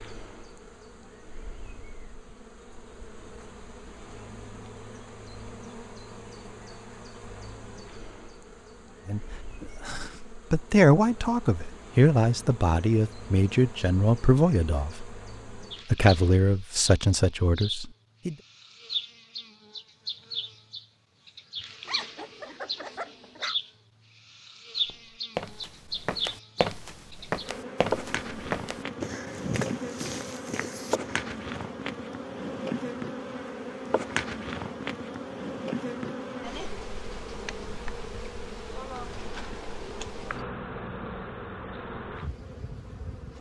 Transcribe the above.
But there, why talk of it? Here lies the body of Major General Pervoyedov, a cavalier of such and such orders.